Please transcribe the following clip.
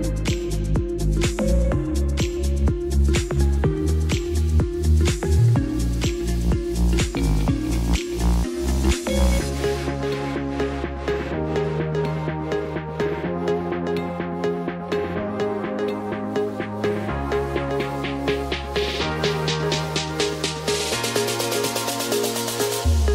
(no speech)